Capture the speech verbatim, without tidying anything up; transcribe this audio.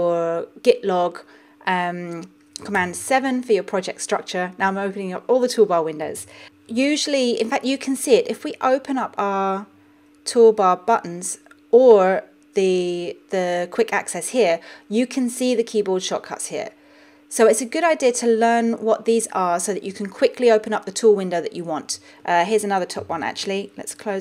your git log, um, command seven for your project structure. Now I'm opening up all the toolbar windows. Usually, in fact, you can see it if we open up our toolbar buttons or the the quick access here, you can see the keyboard shortcuts here. So it's a good idea to learn what these are so that you can quickly open up the tool window that you want. Uh, here's another top one actually. Let's close